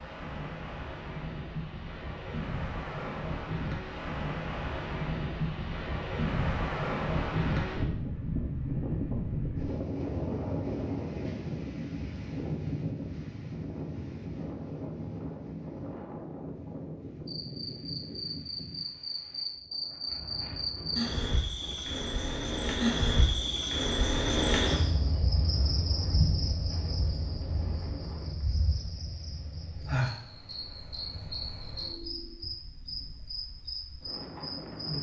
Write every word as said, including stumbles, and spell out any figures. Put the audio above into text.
(no speech)